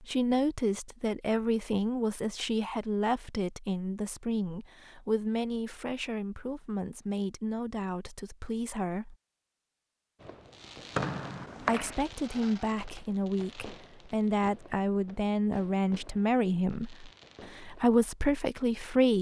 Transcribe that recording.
She noticed that everything was as she had left it in the spring, with many fresher improvements made, no doubt, to please her. I expected him back in a week, and that I would then arrange to marry him. I was perfectly free